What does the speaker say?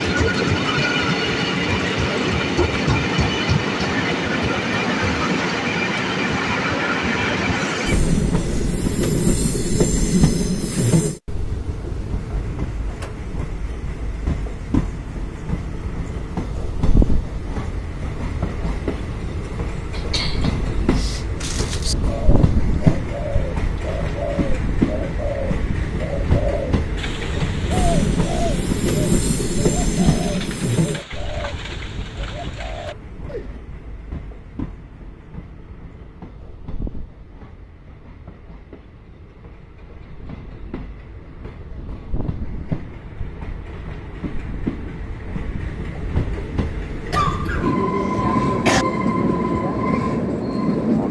(no speech)